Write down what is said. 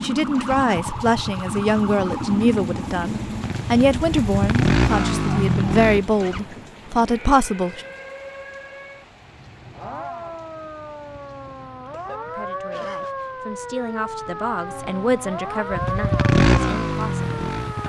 She didn't rise, flushing as a young girl at Geneva would have done, and yet Winterbourne, conscious that he had been very bold, thought it possible. Predatory life, from stealing off to the bogs and woods under cover of the night, was impossible.